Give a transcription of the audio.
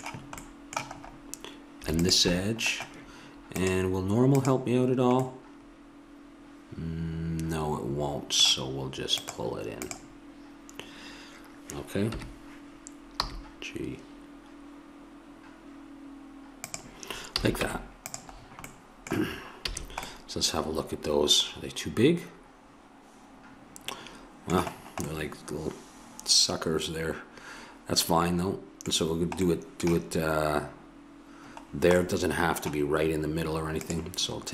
and this edge. And will normal help me out at all? No, it won't, so we'll just pull it in. Okay. G. Like that. So let's have a look at those. Are they too big? Well, they're like little suckers there. That's fine though. So we're gonna do it there. It doesn't have to be right in the middle or anything. So I'll take